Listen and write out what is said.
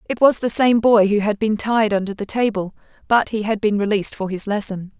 It was the same boy who had been tied under the table, but he had been released for his lesson.